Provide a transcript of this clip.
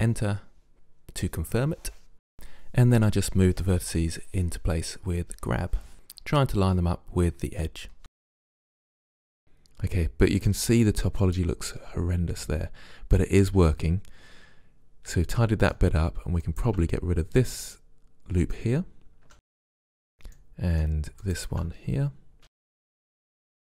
enter to confirm it. And then I just move the vertices into place with grab, trying to line them up with the edge. Okay, but you can see the topology looks horrendous there, but it is working. So we've tidied that bit up, and we can probably get rid of this loop here and this one here.